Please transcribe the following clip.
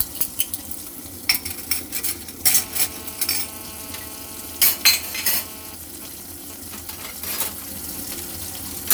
(no speech)